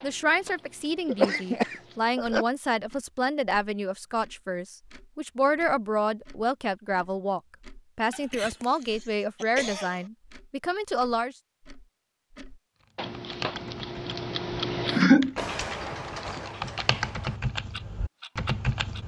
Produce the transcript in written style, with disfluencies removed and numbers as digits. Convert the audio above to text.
The shrines are of exceeding beauty, lying on one side of a splendid avenue of Scotch firs, which border a broad, well-kept gravel walk. Passing through a small gateway of rare design, we come into a large...